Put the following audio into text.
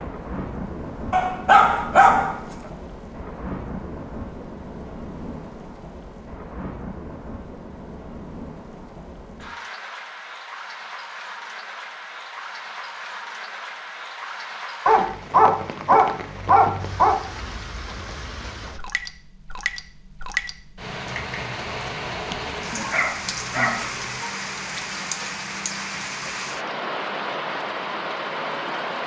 (no speech)